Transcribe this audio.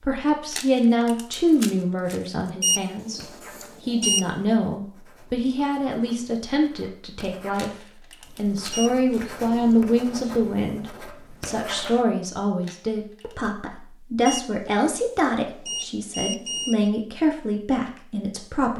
Perhaps he had now 2 new murders on his hands. He did not know, but he had at least attempted to take life, and the story would fly on the wings of the wind. Such stories always did. "Papa, that's where Elsie thought it," she said, laying it carefully back in its proper